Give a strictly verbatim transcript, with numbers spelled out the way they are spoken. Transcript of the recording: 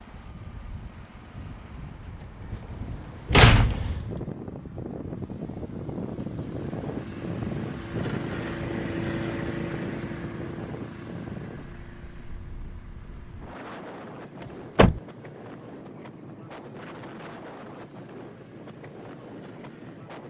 (no speech)